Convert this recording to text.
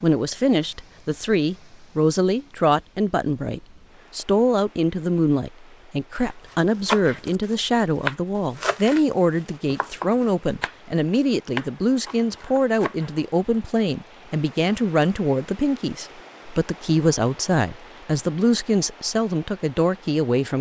When it was finished, the three, Rosalie, Trot, and Button-Bright, stole out into the moonlight and crept unobserved into the shadow of the wall. Then he ordered the gate thrown open, and immediately the Blueskins poured out into the open plain and began to run toward the Pinkies. But the key was outside, as the Blueskins seldom took a door key away from